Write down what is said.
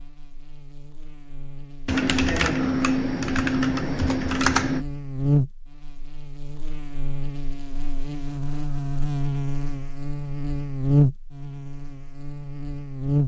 (no speech)